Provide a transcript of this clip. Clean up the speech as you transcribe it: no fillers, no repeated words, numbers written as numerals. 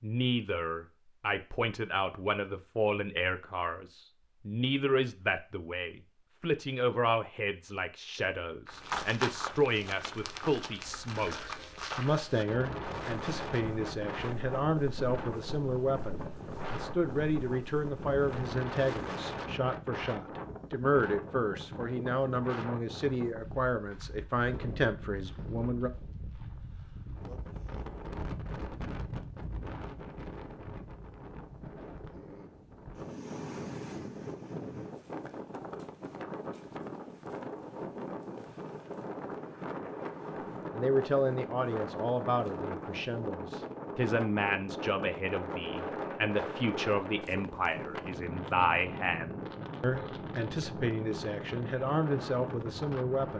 Neither, I pointed out one of the fallen air cars. Neither is that the way, flitting over our heads like shadows and destroying us with filthy smoke. The Mustanger, anticipating this action, had armed himself with a similar weapon and stood ready to return the fire of his antagonist, shot for shot. Demurred at first, for he now numbered among his city acquirements a fine contempt for his woman. They were telling the audience all about it in crescendos. 'Tis a man's job ahead of thee, and the future of the Empire is in thy hand. Anticipating this action, had armed himself with a similar weapon